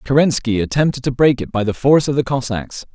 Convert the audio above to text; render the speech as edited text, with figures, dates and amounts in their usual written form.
Kerensky attempted to break it by the force of the Cossacks.